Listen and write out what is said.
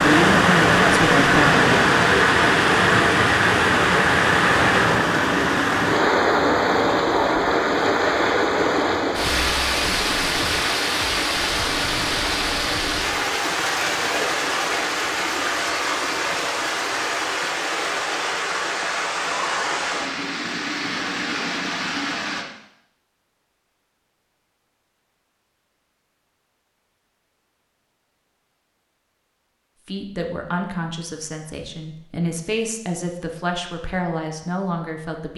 That's what I thought. Feet that were unconscious of sensation, and his face, as if the flesh were paralyzed, no longer felt the